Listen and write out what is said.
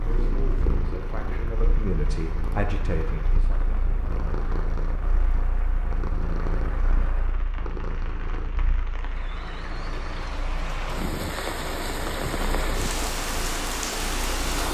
A fraction of a community agitating for something.